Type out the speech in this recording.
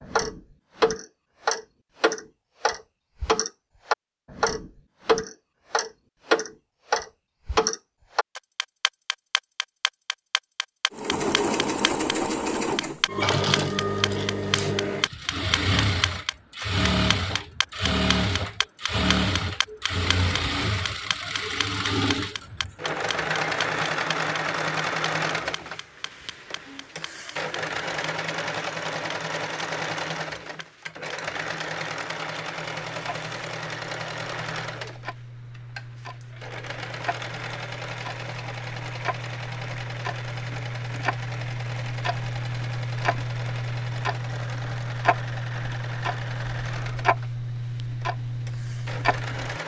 (no speech)